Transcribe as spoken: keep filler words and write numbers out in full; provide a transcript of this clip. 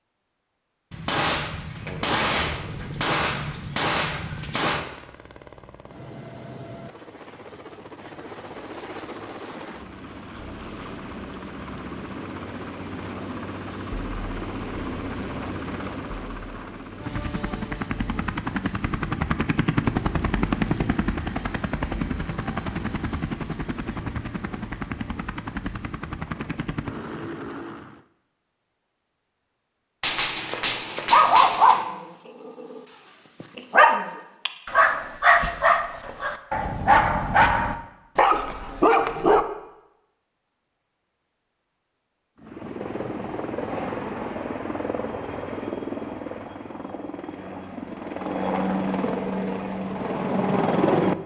(no speech)